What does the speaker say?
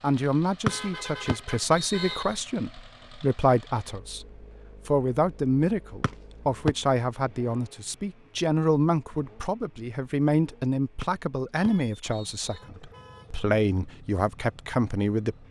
"And your Majesty touches precisely the question," replied Athos, "for without the miracle of which I have had the honour to speak, General Monk would probably have remained an implacable enemy of Charles II. Plain you have kept company with the